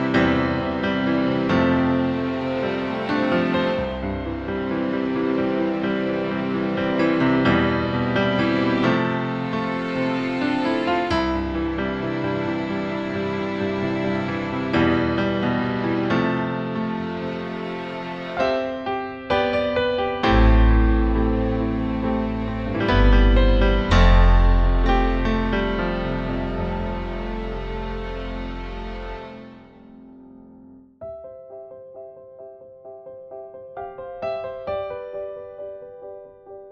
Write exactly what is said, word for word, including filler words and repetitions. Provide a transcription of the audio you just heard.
(no speech)